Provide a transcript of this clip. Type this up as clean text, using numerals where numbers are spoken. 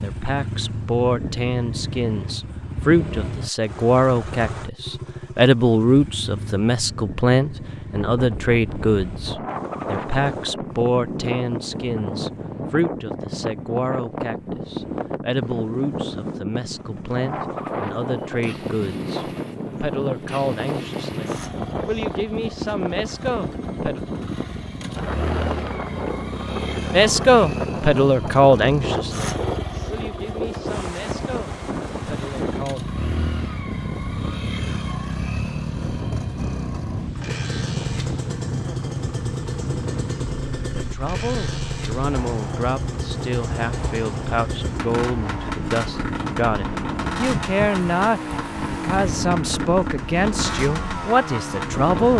Their packs bore tan skins, fruit of the saguaro cactus, edible roots of the mescal plant, and other trade goods. Their packs bore tan skins, fruit of the saguaro cactus, edible roots of the mescal plant, and other trade goods. The peddler called anxiously, "Will you give me some mescal?" Mescal! Peddler called anxiously. "Will you give me some mescal?" Peddler called. The trouble? Geronimo dropped the still half-filled pouch of gold into the dust and forgot it. "You care not, because some spoke against you. What is the trouble?"